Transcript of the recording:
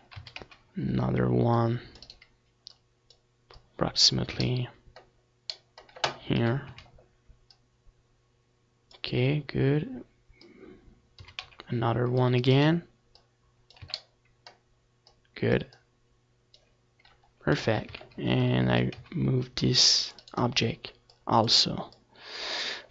Another one approximately here. Okay, good. Another one again. Good. Perfect. And I move this object also.